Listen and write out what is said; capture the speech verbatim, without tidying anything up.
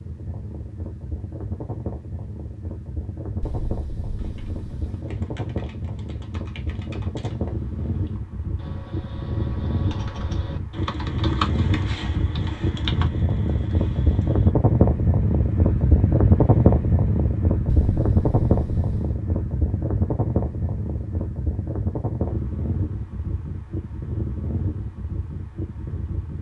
(no speech)